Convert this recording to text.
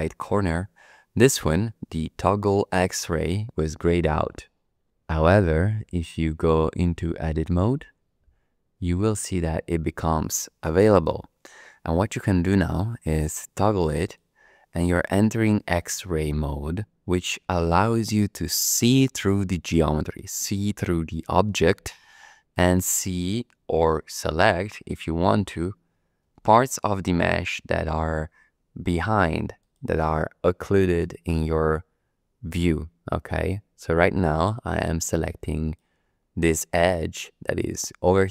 right corner. This one, the toggle X-ray, was grayed out. However, if you go into edit mode, you will see that it becomes available. And what you can do now is toggle it, and you're entering X-ray mode, which allows you to see through the geometry, see through the object, and see or select, if you want to, parts of the mesh that are behind, that are occluded in your view. Okay, so right now I am selecting this edge that is over